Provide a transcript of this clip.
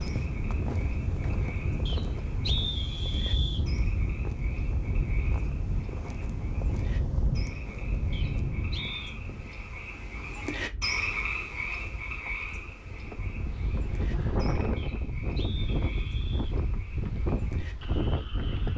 (no speech)